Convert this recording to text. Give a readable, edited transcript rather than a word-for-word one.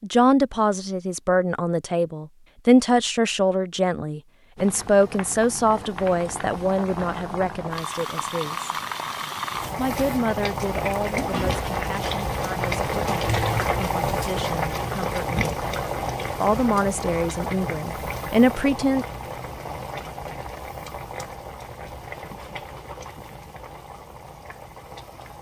John deposited his burden on the table, then touched her shoulder gently, and spoke in so soft a voice that one would not have recognized it as his. My good mother did all with the most compassionate kindness in her position to comfort me. All the monasteries in England, and a pretense